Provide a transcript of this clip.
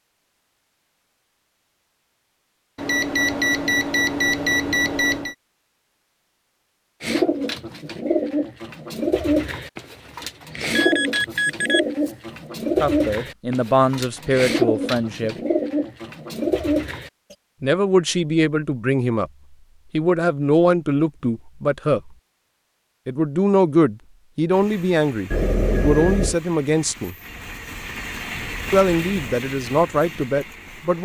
In the bonds of spiritual friendship. Never would she be able to bring him up. He would have no one to look to but her. It would do no good. He'd only be angry. It would only set him against me. Well, indeed, that it is not right to bet,